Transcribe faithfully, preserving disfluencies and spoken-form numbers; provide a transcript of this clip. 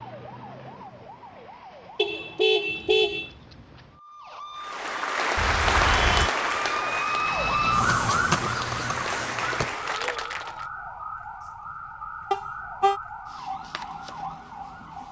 (no speech)